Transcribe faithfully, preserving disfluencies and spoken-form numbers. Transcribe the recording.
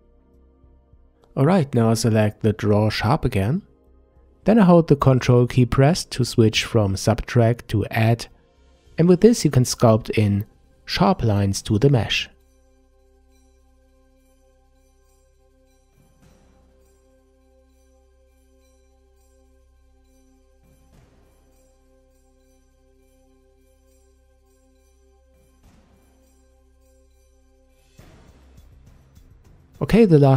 Alright, now I select the Draw Sharp again. Then I hold the Control key pressed to switch from Subtract to Add, and with this you can sculpt in sharp lines to the mesh. Okay, the last